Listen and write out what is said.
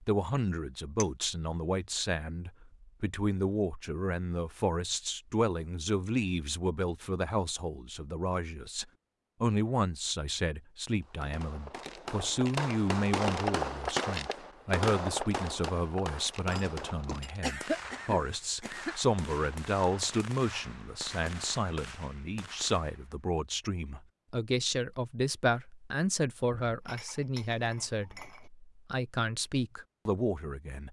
There were hundreds of boats, and on the white sand, between the water and the forests, dwellings of leaves were built for the households of the Rajas. "Only once," I said, "sleep, Diamelan, for soon you may want all your strength." I heard the sweetness of her voice, but I never turned my head. Forests, sombre and dull, stood motionless and silent on each side of the broad stream. A gesture of despair answered for her as Sydney had answered. "I can't speak." The water again,